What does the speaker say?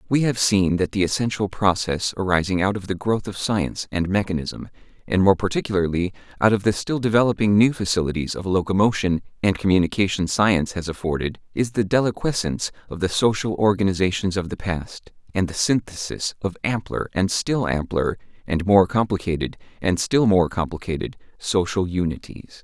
We have seen that the essential process arising out of the growth of science and mechanism, and more particularly out of the still developing new facilities of locomotion and communication science has afforded, is the deliquescence of the social organizations of the past, and the synthesis of ampler and still ampler, and more complicated, and still more complicated, social unities.